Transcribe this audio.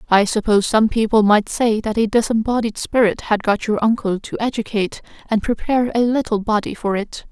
I suppose some people might say that a disembodied spirit had got your uncle to educate and prepare a little body for it.